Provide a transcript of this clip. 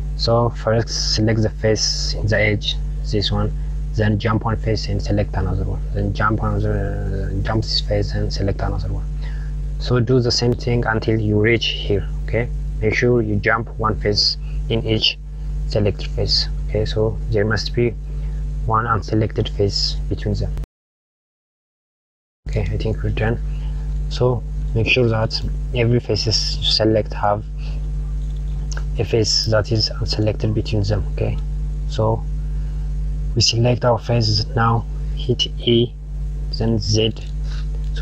So first select the face in the edge, this one, then jump one face and select another one, then jump this face and select another one. So do the same thing until you reach here. Okay, make sure you jump one face in each selected face. Okay, so there must be one unselected face between them. Okay, I think we're done. So make sure that every faces you select have a face that is unselected between them. Okay, so we select our faces now, hit E, then Z.